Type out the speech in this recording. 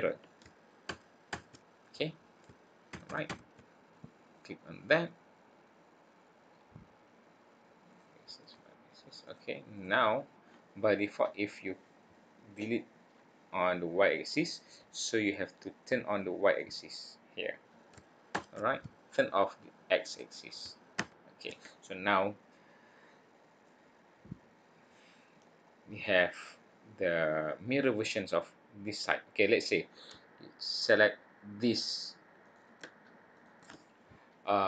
Okay, right, click on that. Okay, now by default, if you delete on the y-axis, so you have to turn on the y-axis here. All right, turn off the x-axis. Okay, so now we have the mirror versions of this side. Okay, let's say select this